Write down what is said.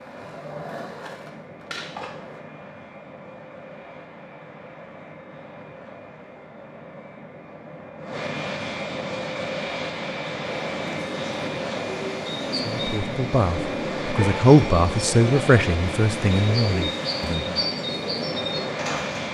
Bath, because a cold bath is so refreshing the first thing in the morning.